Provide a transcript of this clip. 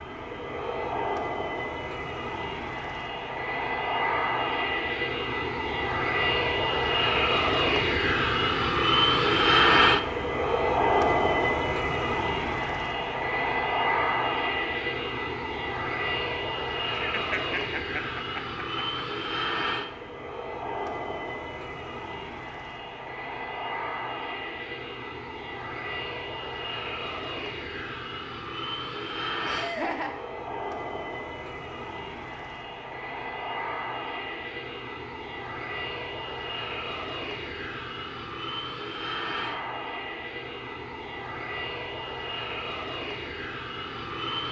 (no speech)